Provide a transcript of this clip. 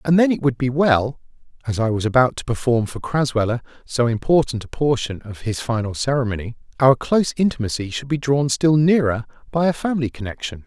And then it would be well, as I was about to perform for Crasweller so important a portion of his final ceremony, our close intimacy should be drawn still nearer by a family connection.